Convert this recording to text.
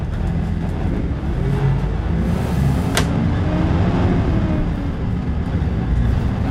(no speech)